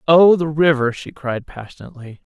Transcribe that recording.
"Oh, the river!" she cried passionately.